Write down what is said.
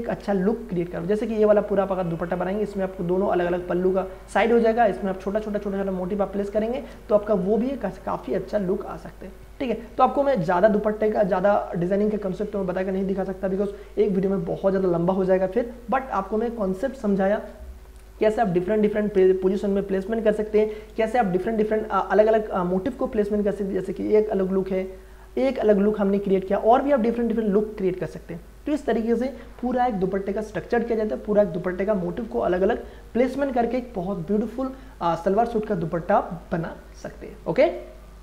एक अच्छा look create करो। जैसे कि ये वाला पूरा आप अगर दुपट्टा बनाएंगे, इसमें आपको दोनों अलग अलग पल्लू का साइड हो जाएगा, इसमें आप छोटा छोटा मोटिव आप प्लेस करेंगे तो आपका वो भी काफ़ी अच्छा लुक आ सकते हैं। ठीक है, तो आपको मैं ज़्यादा दुपट्टे का ज़्यादा डिजाइनिंग के कंसेप्ट मैं बताकर नहीं दिखा सकता, बिकॉज एक वीडियो में बहुत ज़्यादा लंबा हो जाएगा फिर, बट आपको मैं कॉन्सेप्ट समझाया कैसे आप डिफरेंट पोजीशन में प्लेसमेंट कर सकते हैं, कैसे आप डिफरेंट अलग अलग मोटिव को प्लेसमेंट कर सकते हैं। जैसे कि एक अलग लुक है, एक अलग लुक हमने क्रिएट किया, और भी आप डिफरेंट लुक क्रिएट कर सकते हैं। तो इस तरीके से पूरा एक दुपट्टे का स्ट्रक्चर किया जाता है, पूरा एक दुपट्टे का मोटिव को अलग अलग प्लेसमेंट करके एक बहुत ब्यूटीफुल सलवार सूट का दुपट्टा आप बना सकते हैं। ओके,